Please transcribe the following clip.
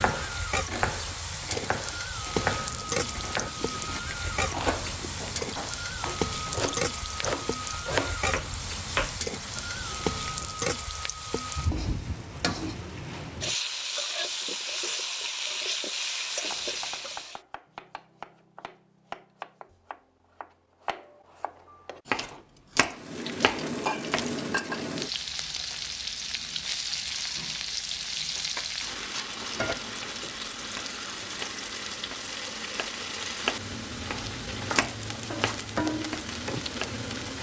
(no speech)